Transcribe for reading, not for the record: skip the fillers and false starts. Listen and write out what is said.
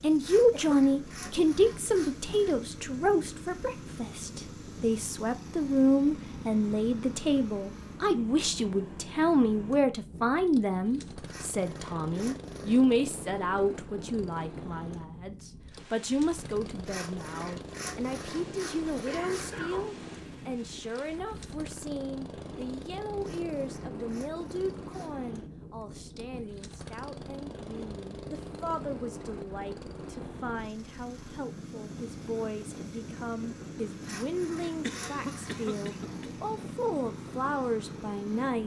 And you, Johnny, can dig some potatoes to roast for breakfast. They swept the room and laid the table. I wish you would tell me where to find them, said Tommy. You may set out what you like, my lads, but you must go to bed now. And I peeped into the widow's field, and sure enough were seen the yellow ears of the mildewed corn, all standing stout and green. The father was delighted to find how helpful his boys had become. His dwindling flax field, all full of flowers by night,